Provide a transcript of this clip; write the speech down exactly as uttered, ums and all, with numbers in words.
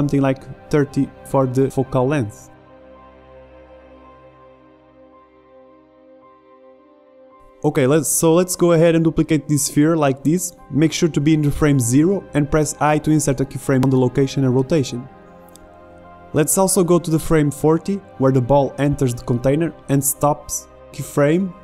something like thirty for the focal length. Okay, let's so let's go ahead and duplicate this sphere like this. Make sure to be in the frame zero and press I to insert a keyframe on the location and rotation. Let's also go to the frame forty, where the ball enters the container and stops, keyframe,